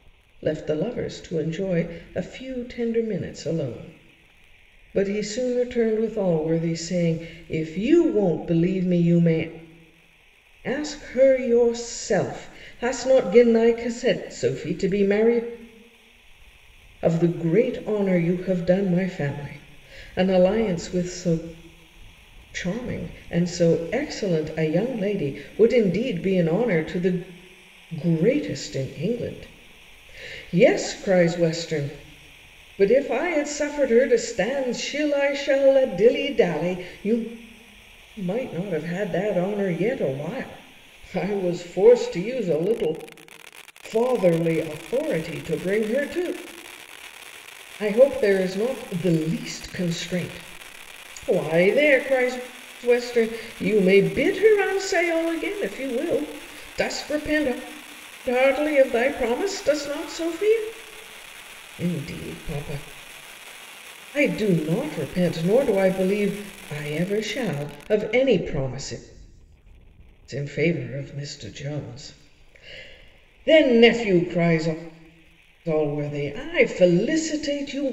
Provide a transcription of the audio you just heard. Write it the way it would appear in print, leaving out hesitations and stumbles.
left the lovers to enjoy a few tender minutes alone. But he soon returned with Allworthy, saying, "If you won't believe me, you may ask her yourself. Hast not given thy consent, Sophy, to be married? Of the great honour you have done my family, an alliance with so charming and so excellent a young lady would indeed be an honour to the greatest in England." "Yes," cries Western, "but if I had suffered her to stand shill I shall a dilly-dally, you might not have had that honour yet a while. I was forced to use a little fatherly authority to bring her to. I hope there is not the least constraint." "Why, there," cries Western, "you may bid her unsay all again if you will. Dost repent heartily of thy promise, dost not, Sophia?" "Indeed, Papa, I do not repent, nor do I believe I ever shall, of any promise in favour of Mr. Jones." "Then, nephew," cries Allworthy, "I felicitate you